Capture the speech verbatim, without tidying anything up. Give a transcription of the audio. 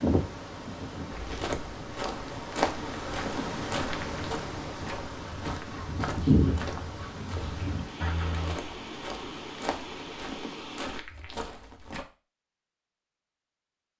(no speech)